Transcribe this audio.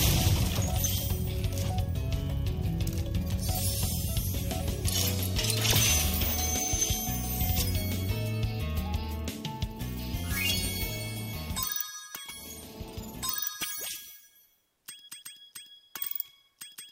(no speech)